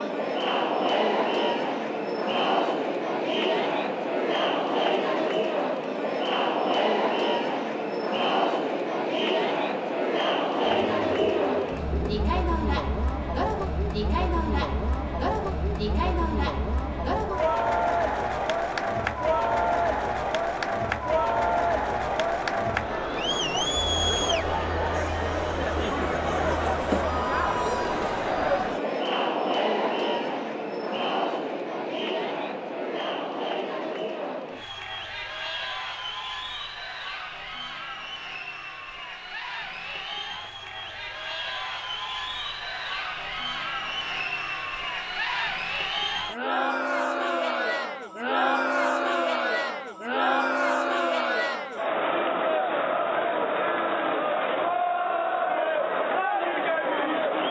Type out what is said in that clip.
(no speech)